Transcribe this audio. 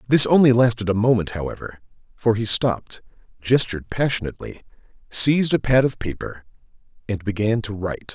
This only lasted a moment, however, for he stopped, gestured passionately, seized a pad of paper, and began to write.